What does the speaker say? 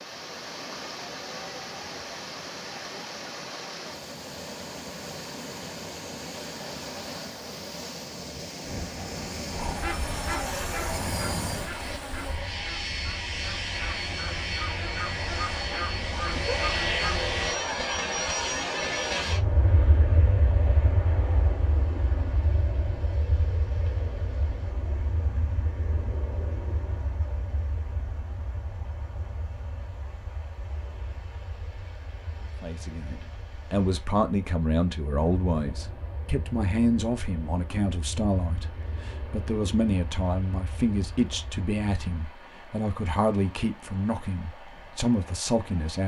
Again, and was partly come round to her old ways. Kept my hands off him on account of Starlight, but there was many a time my fingers itched to be at him, and I could hardly keep from knocking some of the sulkiness out